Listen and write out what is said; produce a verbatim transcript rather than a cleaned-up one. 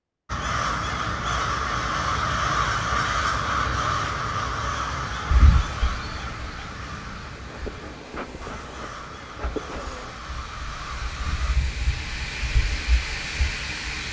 (no speech)